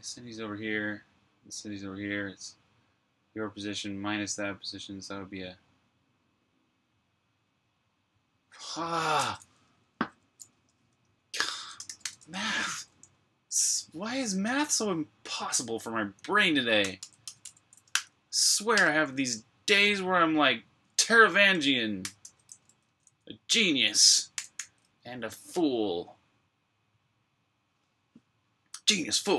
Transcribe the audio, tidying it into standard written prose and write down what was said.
The city's over here. The city's over here. It's your position minus that position, so that would be a... Math. Why is math so impossible for my brain today? I swear I have these days where I'm like Taravangian, a genius, and a fool. Genius fool.